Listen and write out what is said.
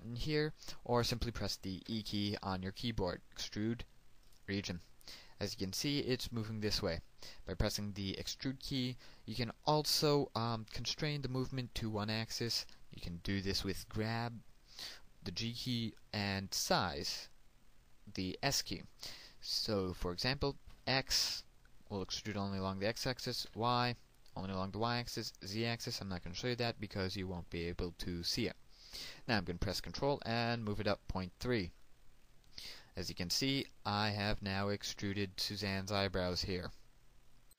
button here, or simply press the E key on your keyboard. Extrude region. As you can see, it's moving this way. By pressing the extrude key, you can also constrain the movement to one axis. You can do this with grab, the G key, and size, the S key. So, for example, X will extrude only along the X-axis, Y only along the Y-axis, Z-axis. I'm not going to show you that because you won't be able to see it. Now I'm going to press Control and move it up 0.3. As you can see, I have now extruded Suzanne's eyebrows here.